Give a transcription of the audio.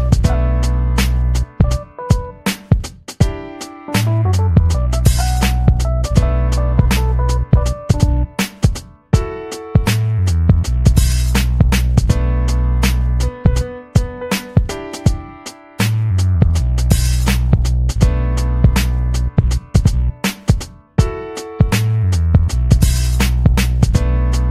(no speech)